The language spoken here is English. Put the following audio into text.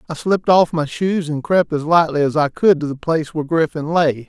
I slipped off my shoes and crept as lightly as I could to the place where Griffin lay.